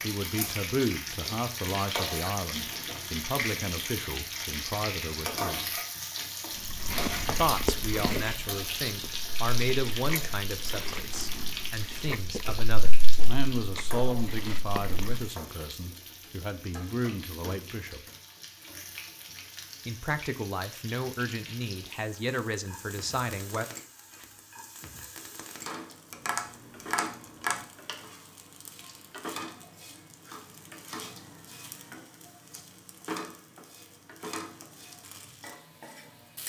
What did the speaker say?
He would be tabooed to half the life of the island, in public and official, in private or retreat. Thoughts, we all naturally think, are made of one kind of substance, and things of another. Man was a solemn, dignified and reticent person who had been groom to the late bishop. In practical life, no urgent need has yet arisen for deciding what...